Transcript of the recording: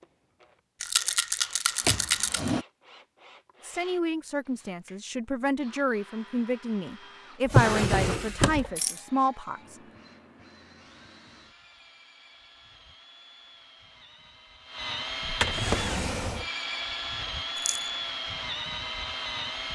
Extenuating circumstances should prevent a jury from convicting me if I were indicted for typhus or smallpox.